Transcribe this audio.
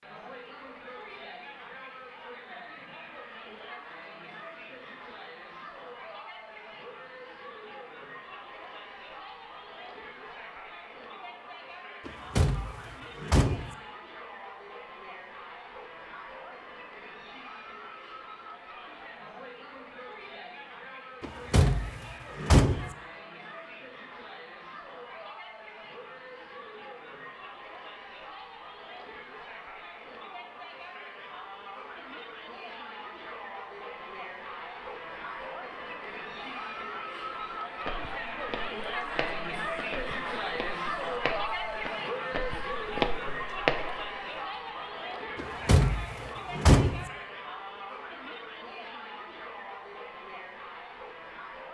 (no speech)